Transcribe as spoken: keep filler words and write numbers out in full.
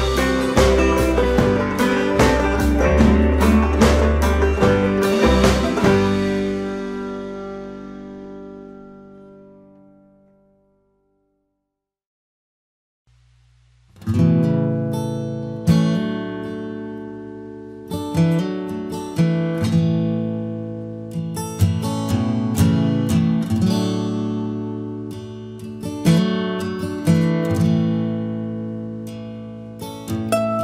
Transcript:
(no speech)